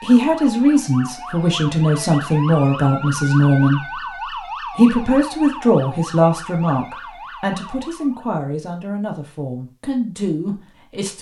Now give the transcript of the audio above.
He had his reasons for wishing to know something more about Mrs. Norman. He proposed to withdraw his last remark and to put his inquiries under another form. "Can do is